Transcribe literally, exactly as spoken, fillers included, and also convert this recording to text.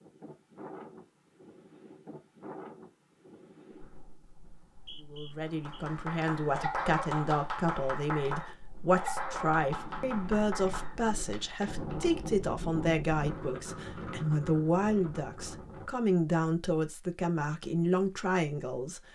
You will readily comprehend what a cat and dog couple they made. What strife! Great birds of passage have ticked it off on their guidebooks, and when the wild ducks, coming down towards the Camargue in long triangles,